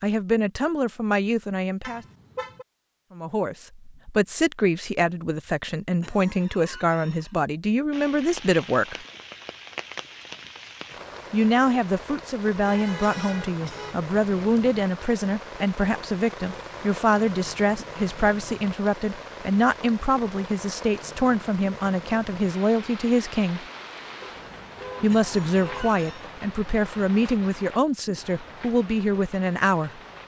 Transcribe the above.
I have been a tumbler from my youth, and I am past from a horse. But Sitgreaves," he added with affection, and pointing to a scar on his body, "do you remember this bit of work? You now have the fruits of rebellion brought home to you, a brother wounded and a prisoner, and perhaps a victim, your father distressed, his privacy interrupted, and not improbably his estates torn from him on account of his loyalty to his king. You must observe quiet, and prepare for a meeting with your own sister, who will be here within an hour.